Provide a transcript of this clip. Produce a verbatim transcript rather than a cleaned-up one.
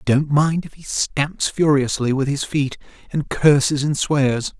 Don't mind if he stamps furiously with his feet and curses and swears.